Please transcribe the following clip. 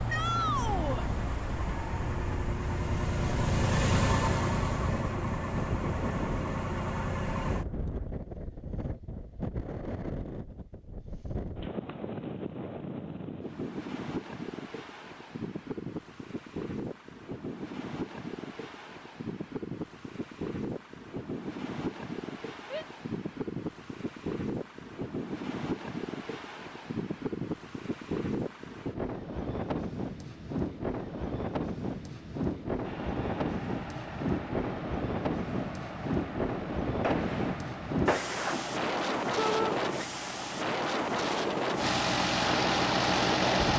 (no speech)